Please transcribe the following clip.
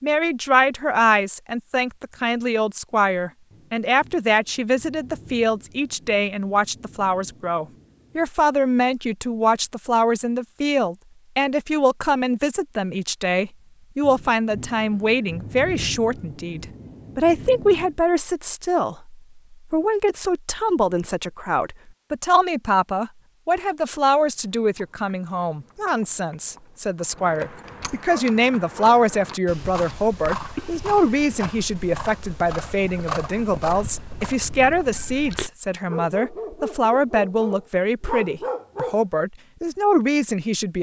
Mary dried her eyes and thanked the kindly old squire, and after that she visited the fields each day and watched the flowers grow. "Your father meant you to watch the flowers in the field, and if you will come and visit them each day, you will find the time waiting very short indeed. But I think we had better sit still, for one gets so tumbled in such a crowd." "But tell me, Papa, what have the flowers to do with your coming home?" "Nonsense," said the squire. "Because you named the flowers after your brother Hobart, there's no reason he should be affected by the fading of the dingle bells." "If you scatter the seeds," said her mother, "the flower bed will look very pretty." "Hobart, there's no reason he should be